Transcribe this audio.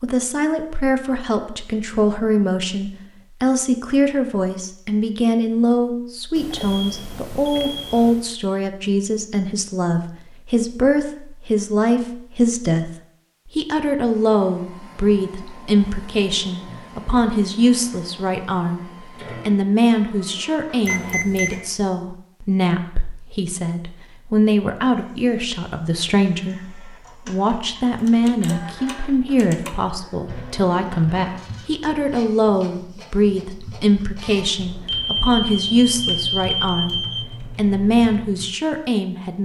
With a silent prayer for help to control her emotion, Elsie cleared her voice and began in low, sweet tones the old story of Jesus and his love, his birth, his life, his death. He uttered a low, breathed imprecation upon his useless right arm, and the man whose sure aim had made it so. "Nap," he said, when they were out of earshot of the stranger. "Watch that man and keep him here if possible, till I come back." He uttered a low, breathed imprecation upon his useless right arm, and the man whose sure aim had